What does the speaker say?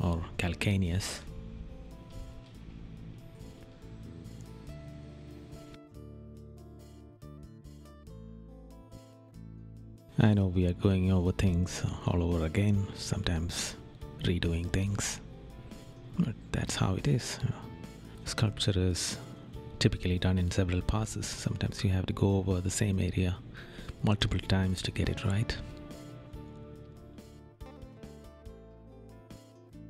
or calcaneus. I know we are going over things all over again, sometimes redoing things, but that's how it is. Sculpture is typically done in several passes. Sometimes you have to go over the same area multiple times to get it right.